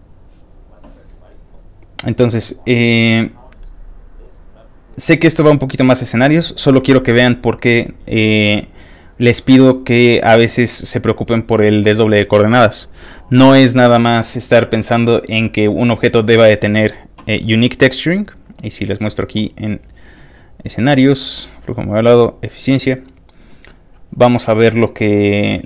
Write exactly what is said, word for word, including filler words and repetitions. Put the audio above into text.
Entonces, eh, sé que esto va un poquito más a escenarios. Solo quiero que vean por qué eh, les pido que a veces se preocupen por el desdoble de coordenadas. No es nada más estar pensando en que un objeto deba de tener eh, unique texturing. Y si les muestro aquí en escenarios, flujo modelado, eficiencia, vamos a ver lo que